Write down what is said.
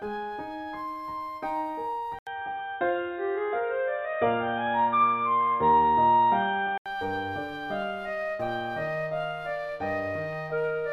(no speech)